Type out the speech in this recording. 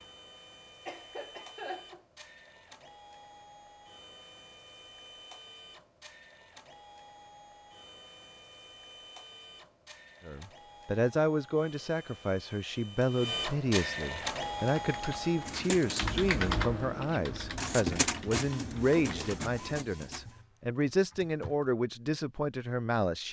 But as I was going to sacrifice her, she bellowed piteously, and I could perceive tears streaming from her eyes. Present was enraged at my tenderness, and resisting an order which disappointed her malice,